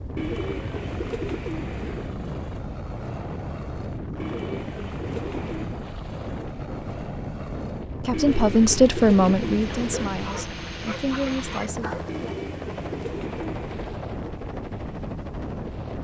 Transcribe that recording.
Captain Puffin stood for a moment wreathed in smiles and fingering a slice of bread.